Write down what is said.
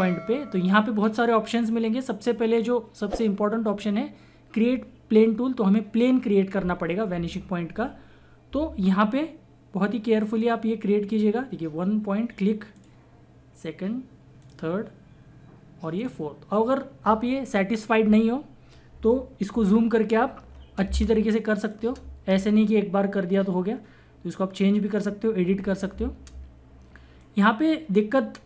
Point पे। तो यहाँ पे बहुत सारे ऑप्शंस मिलेंगे। सबसे पहले जो सबसे इंपॉर्टेंट ऑप्शन है क्रिएट प्लेन टूल, तो हमें प्लेन क्रिएट करना पड़ेगा वैनिशिंग पॉइंट का। तो यहाँ पे बहुत ही केयरफुली आप ये क्रिएट कीजिएगा। देखिए 1 पॉइंट, क्लिक, सेकंड, थर्ड और ये फोर्थ। अगर आप ये सेटिस्फाइड नहीं हो तो इसको जूम करके आप अच्छी तरीके से कर सकते हो, ऐसे नहीं कि एक बार कर दिया तो हो गया। तो इसको आप चेंज भी कर सकते हो, एडिट कर सकते हो। यहाँ पे दिक्कत